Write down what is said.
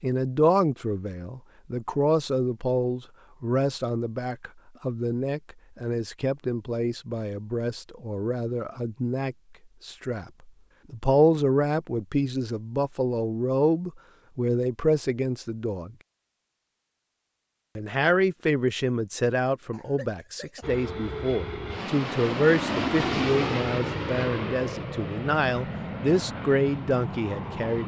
In a dog travail, the cross of the poles rests on the back of the neck and is kept in place by a breast, or rather a neck strap. The poles are wrapped with pieces of buffalo robe, where they press against the dog. And Harry Feversham had set out from Obak 6 days before to traverse the 58 miles of barren desert to the Nile. This grey donkey had carried